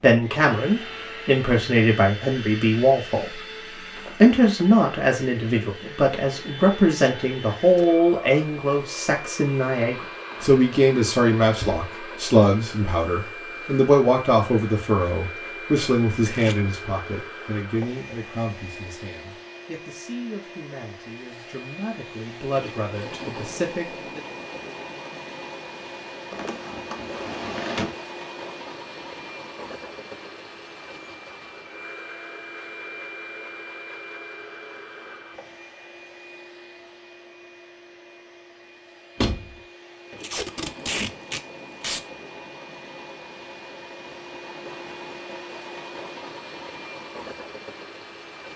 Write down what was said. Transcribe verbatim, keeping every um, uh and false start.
then Cameron, impersonated by Henry B. Walthall, enters not as an individual, but as representing the whole Anglo-Saxon Niagara. So we gained a sorry matchlock, slugs, and powder, and the boy walked off over the furrow, whistling with his hand in his pocket, and a guinea and a crown piece in his hand. Yet the sea of humanity is dramatically blood brother to the Pacific.